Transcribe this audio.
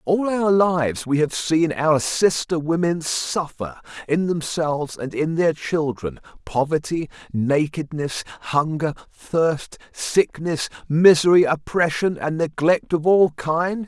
All our lives we have seen our sister women suffer in themselves and in their children poverty, nakedness, hunger, thirst, sickness, misery, oppression, and neglect of all kinds.